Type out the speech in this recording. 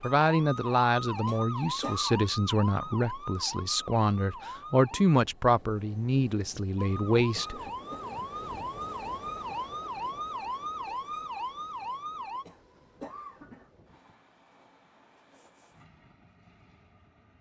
providing that the lives of the more useful citizens were not recklessly squandered, or too much property needlessly laid waste.